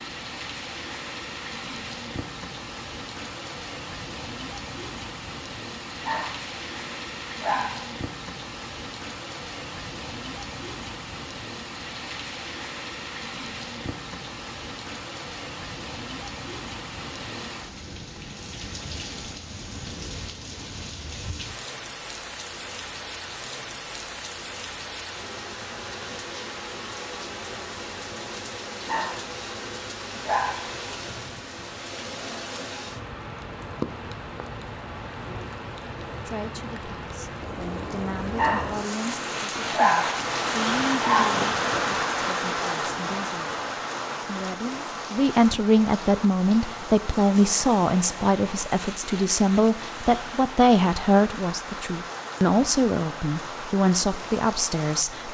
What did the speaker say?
Tragedy Cats, demanded an audience to support re-entering at that moment, they plainly saw, in spite of his efforts to dissemble, that what they had heard was the truth. And also open, he went softly upstairs,